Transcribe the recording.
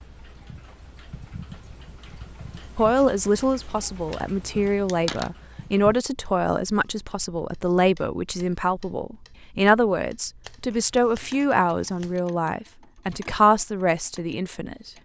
Toil as little as possible at material labour, in order to toil as much as possible at the labour which is impalpable. In other words, to bestow a few hours on real life, and to cast the rest to the infinite.